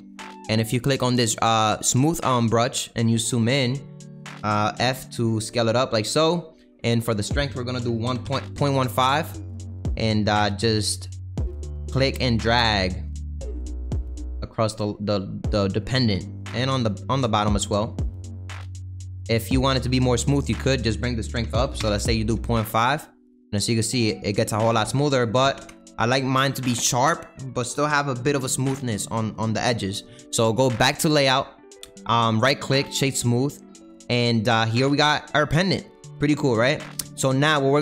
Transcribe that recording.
And if you click on this smooth arm brush and you zoom in, F to scale it up like so. And for the strength, we're gonna do 1.15 and just click and drag across the dependent and on the bottom as well. If you want it to be more smooth, you could just bring the strength up. So let's say you do 0.5, and as you can see, it gets a whole lot smoother. But I like mine to be sharp, but still have a bit of a smoothness on the edges. So go back to layout, right click, shade smooth, and here we got our pendant. Pretty cool, right? So now what we're